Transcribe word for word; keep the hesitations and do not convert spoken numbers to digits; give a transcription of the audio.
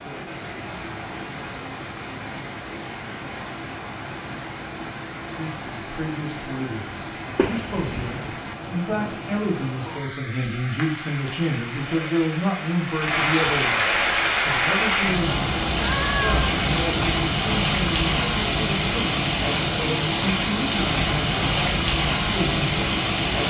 Prettiest party. He's close here. In fact, everything was close at hand in Jeep's single chamber because there was not room for it to be otherwise. But everything was well, well, it was something really, really good. So, since he was not a member, he was important.